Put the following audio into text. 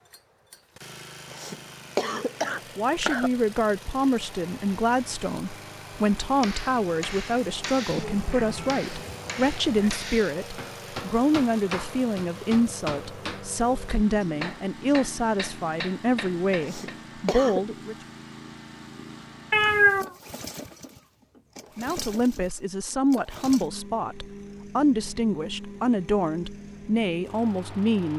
Why should we regard Palmerston and Gladstone when Tom Towers, without a struggle, can put us right? Wretched in spirit, groaning under the feeling of insult, self-condemning, and ill-satisfied in every way, bold, Mount Olympus is a somewhat humble spot, undistinguished, unadorned, nay, almost mean.